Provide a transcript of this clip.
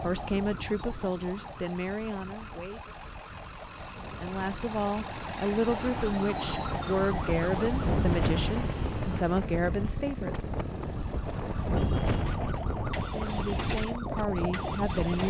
First came a troop of soldiers, then Mariana, waved, and last of all, a little group in which were Garabin, the magician, and some of Garabin's favorites. And the same parties have been in